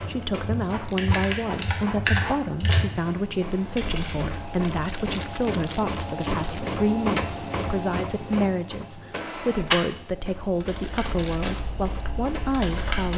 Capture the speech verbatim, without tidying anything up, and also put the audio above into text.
She took them out one by one, and at the bottom she found what she had been searching for, and that which had filled her thoughts for the past three months, presides at marriages, with words that take hold of the upper world, whilst one eye is proud